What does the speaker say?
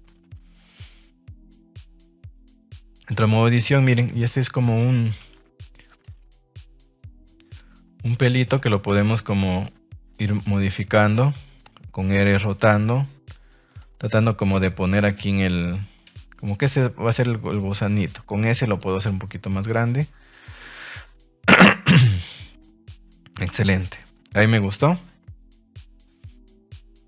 Entro a modo edición, miren, y este es como un pelito que lo podemos como ir modificando con R rotando, tratando como de poner aquí en el, como que este va a ser el gusanito. Con S lo puedo hacer un poquito más grande. Excelente, ahí me gustó.